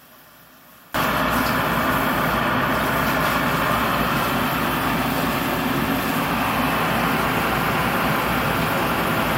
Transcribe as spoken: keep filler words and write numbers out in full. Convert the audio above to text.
(no speech)